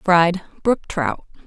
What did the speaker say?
fried brook trout.